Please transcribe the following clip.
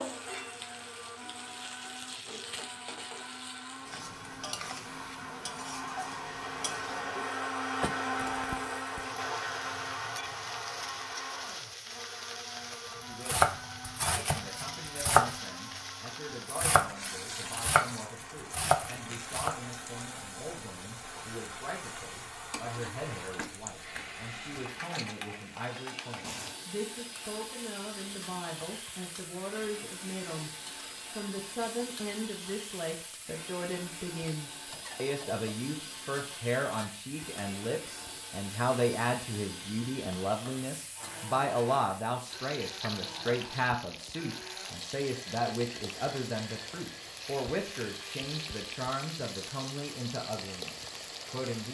This is spoken of in the Bible as the waters of Merom. From the southern end of this lake, the Jordan begins. Of a youth's first hair on cheek and lips, and how they add to his beauty and loveliness. By Allah, thou strayest from the straight path of sooth, and sayest that which is other than the truth. For whiskers change the charms of the comely into ugliness. Quoting